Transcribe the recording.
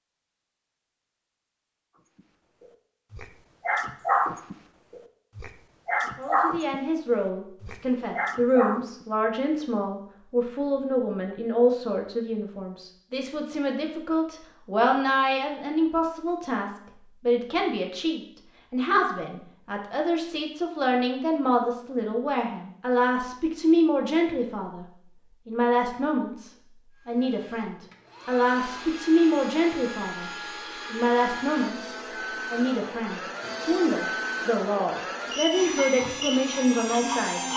Technology and his role. Confess. The rooms, large and small, were full of noblemen in all sorts of uniforms. This would seem a difficult, well nigh an impossible task, but it can be achieved, and has been, at other seats of learning than modest little Wareham. Alas, speak to me more gently, father. In my last moments I need a friend. Alas, speak to me more gently, father. In my last moments I need a friend. Swindle. The law. Let include exclamations on all sides.